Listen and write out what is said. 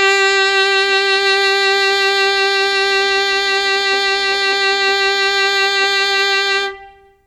(no speech)